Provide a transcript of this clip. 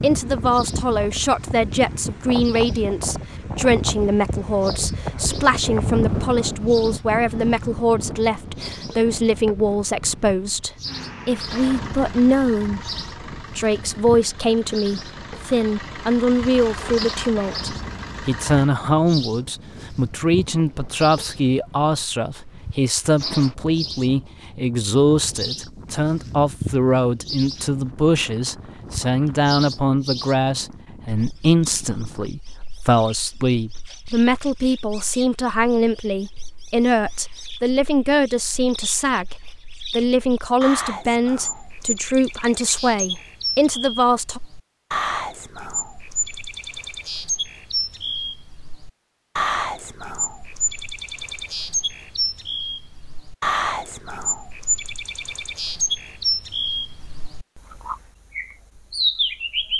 Into the vast hollow shot their jets of green radiance, drenching the metal hordes, splashing from the polished walls wherever the metal hordes had left those living walls exposed. If we'd but known. Drake's voice came to me, thin and unreal through the tumult. He turned homeward, but reaching Petrovsky Ostrov, he stopped completely exhausted, turned off the road into the bushes, sank down upon the grass, and instantly fell asleep. The metal people seemed to hang limply, inert. The living girders seemed to sag, the living columns to bend, to droop and to sway. Into the vast...